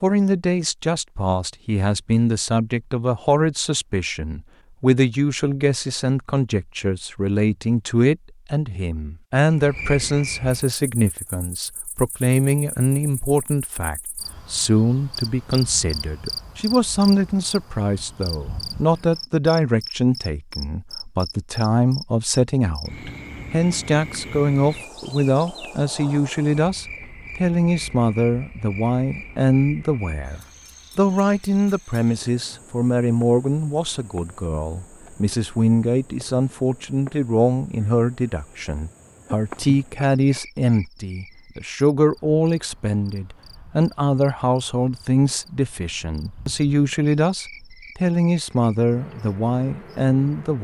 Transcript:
for in the days just past he has been the subject of a horrid suspicion, with the usual guesses and conjectures relating to it and him, and their presence has a significance, proclaiming an important fact, soon to be considered. She was some little surprised, though, not at the direction taken, but the time of setting out. Hence Jack's going off without, as he usually does, telling his mother the why and the where. Though right in the premises, for Mary Morgan was a good girl, Mrs. Wingate is unfortunately wrong in her deduction. Her tea caddy is empty, the sugar all expended, and other household things deficient, as he usually does, telling his mother the why and the